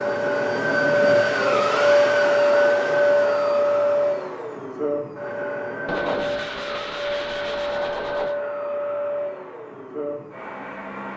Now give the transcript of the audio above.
So